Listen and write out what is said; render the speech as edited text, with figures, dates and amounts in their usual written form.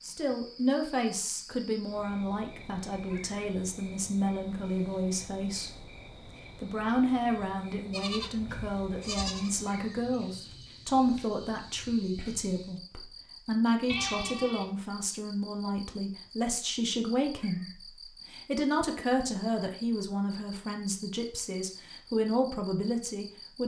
Still, no face could be more unlike that ugly tailor's than this melancholy boy's face. The brown hair round it waved and curled at the ends like a girl's. Tom thought that truly pitiable, and Maggie trotted along faster and more lightly, lest she should wake him. It did not occur to her that he was one of her friends the gypsies, who in all probability would